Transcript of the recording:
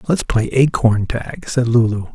Let's play acorn tag, said Lulu.